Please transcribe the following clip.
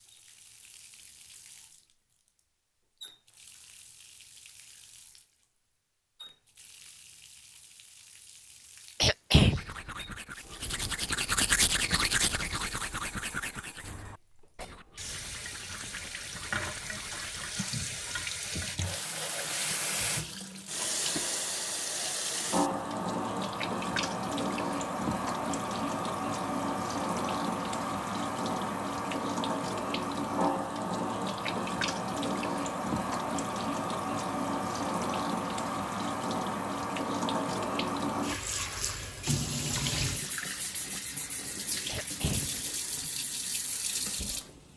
(no speech)